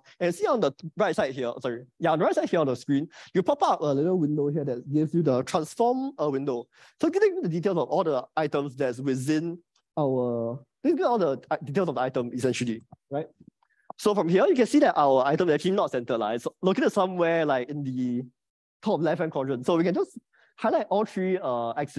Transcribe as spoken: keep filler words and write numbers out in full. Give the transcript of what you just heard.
And see on the right side here, sorry, yeah, on the right side here on the screen, you pop up a little window here that gives you the transform uh, window. So giving you the details of all the items that's within our, giving all the details of the item essentially, right? So from here, you can see that our item is actually not centralized, so located somewhere like in the top left-hand quadrant. So we can just highlight all three uh, axes